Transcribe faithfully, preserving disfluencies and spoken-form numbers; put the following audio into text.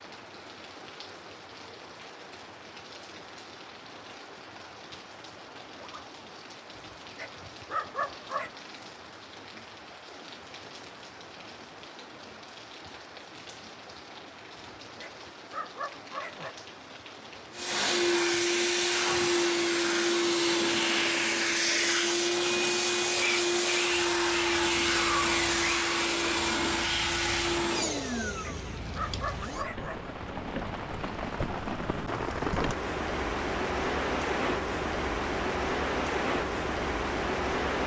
(no speech)